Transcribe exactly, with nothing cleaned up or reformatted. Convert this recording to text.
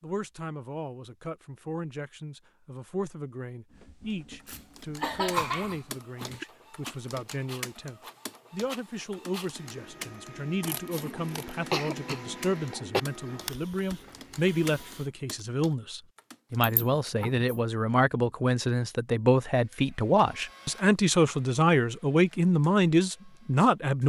The worst time of all was a cut from four injections of a fourth of a grain each to four of one-eighth of a grain each, which was about January tenth. The artificial oversuggestions which are needed to overcome the pathological disturbances of mental equilibrium may be left for the cases of illness. You might as well say that it was a remarkable coincidence that they both had feet to wash. Antisocial desires awake in the mind is not abnormal.